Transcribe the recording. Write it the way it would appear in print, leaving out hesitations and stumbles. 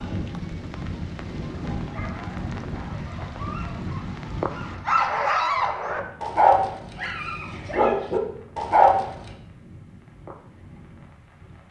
(no speech)